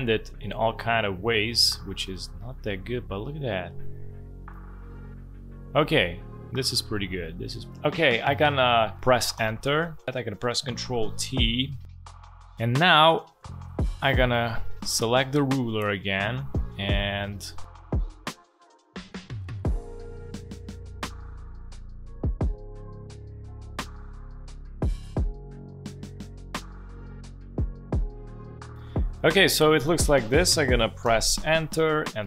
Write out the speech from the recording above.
it in all kind of ways, which is not that good, but look at that. Okay, this is pretty good. This is okay. I can press enter. I can press Control T, and now I'm gonna select the ruler again and okay, so it looks like this. I'm gonna press enter and